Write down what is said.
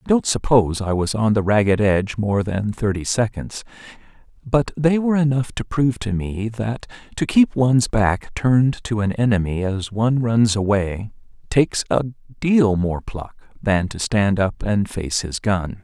Don't suppose I was on the ragged edge more than 30 seconds, but they were enough to prove to me that to keep one's back turned to an enemy as one runs away takes a deal more pluck than to stand up and face his gun.